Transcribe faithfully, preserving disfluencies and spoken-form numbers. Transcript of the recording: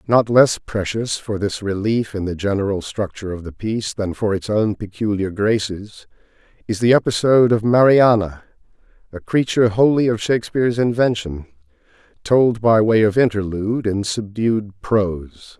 Not less precious for this relief in the general structure of the piece than for its own peculiar graces is the episode of Mariana, a creature wholly of Shakespeare's invention, told by way of interlude in subdued prose.